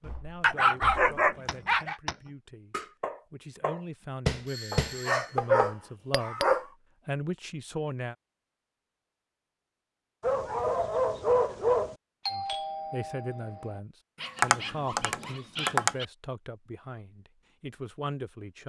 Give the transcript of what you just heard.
but now Dolly was struck by their temporary beauty, which is only found in women during the moments of love, and which she saw now. They said in that glance, on the carpet, in its little dress tucked up behind. It was wonderfully charming.